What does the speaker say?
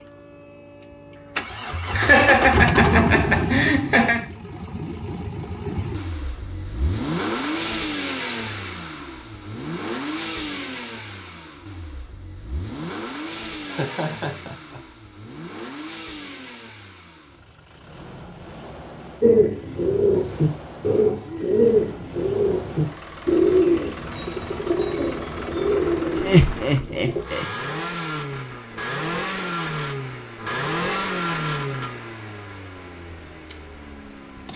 (no speech)